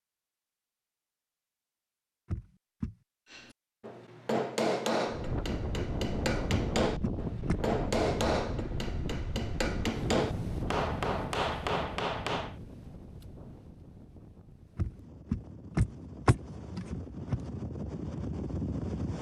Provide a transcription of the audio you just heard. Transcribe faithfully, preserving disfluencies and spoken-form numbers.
(no speech)